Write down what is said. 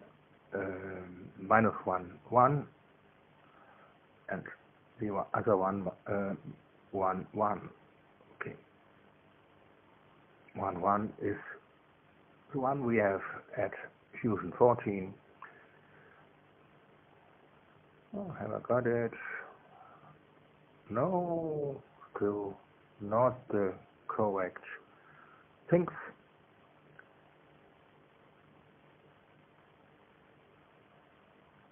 minus 1, 1, and the other one 1, 1. Okay, 1, 1 is the one we have at Fusion 14. Oh, have I got it? No, still not the correct things.